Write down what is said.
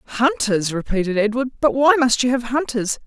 "Hunters?" repeated Edward. "But why must you have hunters?